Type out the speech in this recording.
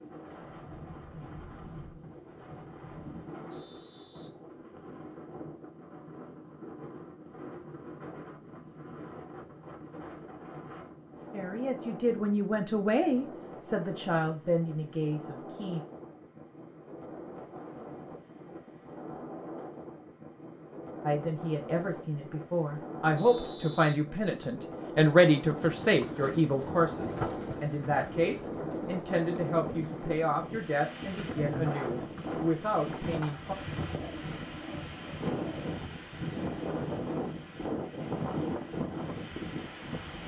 "Very as you did when you went away," said the child, bending to gaze on Keith. Than he had ever seen it before. "I hoped to find you penitent and ready to forsake your evil courses, and in that case intended to help you to pay off your debts and begin anew, without paying